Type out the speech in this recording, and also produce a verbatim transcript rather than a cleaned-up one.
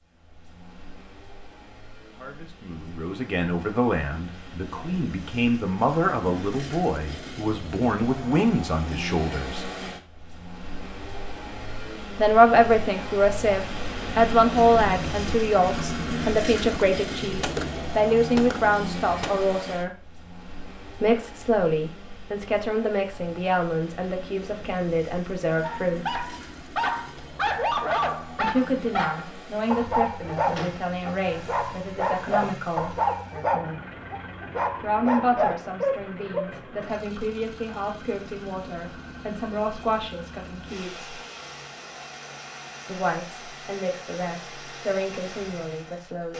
The harvest moon rose again over the land. The queen became the mother of a little boy who was born with wings on his shoulders. Then rub everything through a sieve. Add one whole egg and two yolks and a pinch of grated cheese, diluting with brown stock or water. Mix slowly and scatter on the mixing the almonds and the cubes of candied and preserved fruit. And who could deny, knowing the thriftiness of the Italian race, that it is economical? Brown in butter some string beans that have been previously half cooked in water, and some raw squashes cut in cubes. The whites, and mix the rest, stirring continually but slowly.